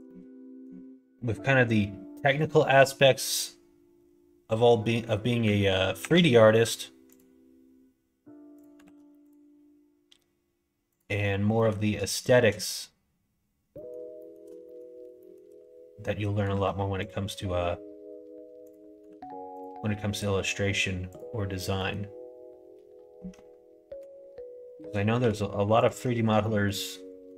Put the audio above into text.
with kind of the technical aspects of being a 3D artist, and more of the aesthetics that you'll learn a lot more when it comes to illustration or design. I know there's a lot of 3D modelers